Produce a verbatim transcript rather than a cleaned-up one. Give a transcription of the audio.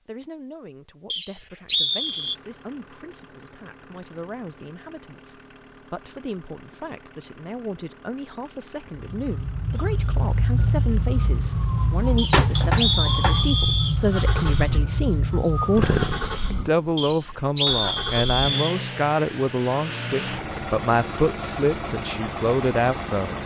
There is no knowing to what desperate act of vengeance this unprincipled attack might have aroused the inhabitants. But for the important fact that it now wanted only half a second of noon. The great clock has seven faces, one in each of the seven sides of the steeple, so that it can be readily seen from all quarters. Double loaf come along, and I most got it with a long stick, but my foot slipped and she floated out from it.